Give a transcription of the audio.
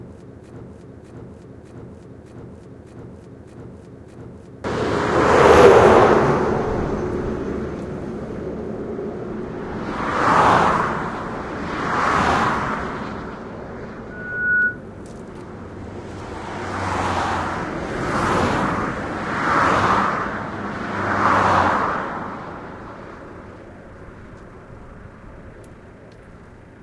(no speech)